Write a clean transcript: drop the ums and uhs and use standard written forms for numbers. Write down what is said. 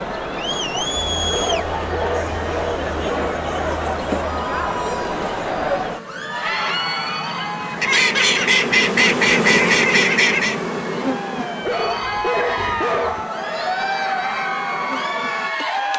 (no speech)